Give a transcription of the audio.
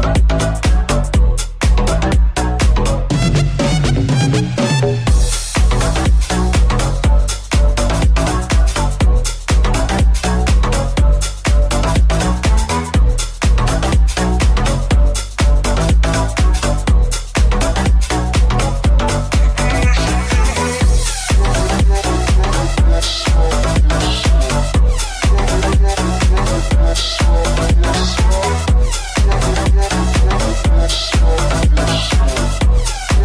(no speech)